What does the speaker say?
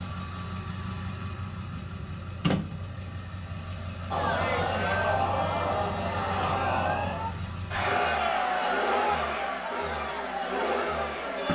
(no speech)